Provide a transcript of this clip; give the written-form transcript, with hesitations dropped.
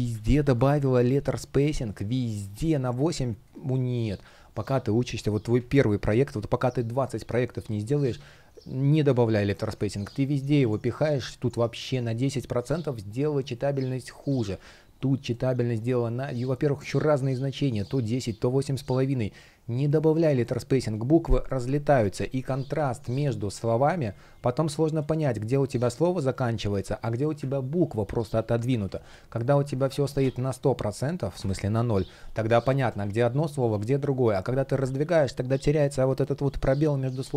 Везде добавила letter spacing, везде на 8, нет. Пока ты учишься, вот твой первый проект, вот пока ты 20 проектов не сделаешь, не добавляй letter spacing, ты везде его пихаешь, тут вообще на 10% сделала читабельность хуже. Тут читабельность сделала на, и, во-первых, еще разные значения, то 10, то 8,5. Не добавляй letter spacing, буквы разлетаются, и контраст между словами, потом сложно понять, где у тебя слово заканчивается, а где у тебя буква просто отодвинута. Когда у тебя все стоит на 100%, в смысле на 0, тогда понятно, где одно слово, где другое, а когда ты раздвигаешь, тогда теряется вот этот вот пробел между словами.